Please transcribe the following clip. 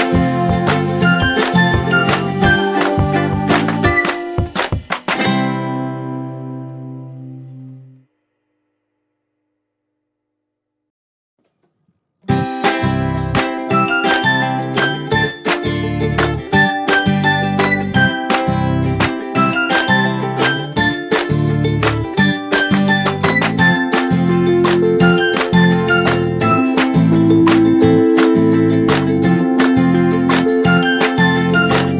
(no speech)